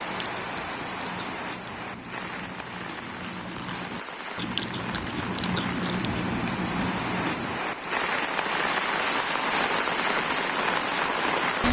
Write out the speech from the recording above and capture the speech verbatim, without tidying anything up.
(no speech)